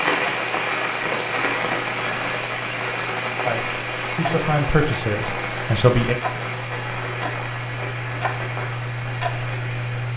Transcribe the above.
He shall find purchasers, and shall be